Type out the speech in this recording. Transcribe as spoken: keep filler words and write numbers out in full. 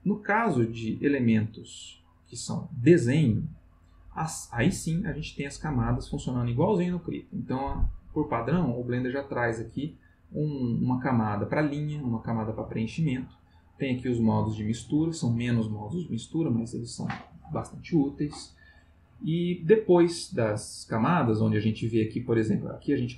No caso de elementos que são desenho, as, aí sim a gente tem as camadas funcionando igualzinho no Krita. Então, por padrão, o Blender já traz aqui um, uma camada para linha, uma camada para preenchimento. Tem aqui os modos de mistura, são menos modos de mistura, mas eles são bastante úteis. E depois das camadas, onde a gente vê aqui, por exemplo, aqui a gente